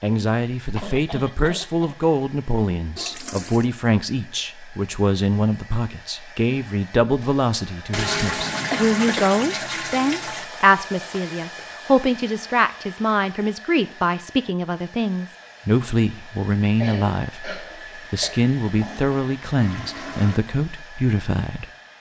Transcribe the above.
Anxiety for the fate of a purse full of gold Napoleons, of 40 francs each, which was in one of the pockets, gave redoubled velocity to his steps. "Will you go, then?" asked Miss Celia, hoping to distract his mind from his grief by speaking of other things. "No flea will remain alive. The skin will be thoroughly cleansed, and the coat beautified."